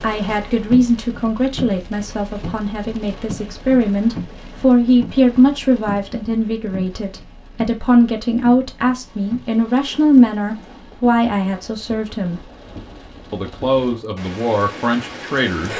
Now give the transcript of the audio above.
I had good reason to congratulate myself upon having made this experiment, for he appeared much revived and invigorated, and upon getting out asked me, in a rational manner, why I had so served him. At the close of the war, French traders